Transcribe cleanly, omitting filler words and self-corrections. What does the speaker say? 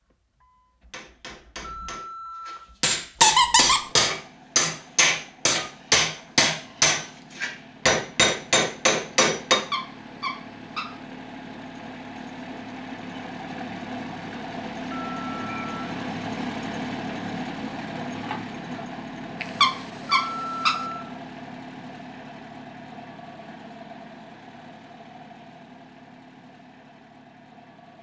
(no speech)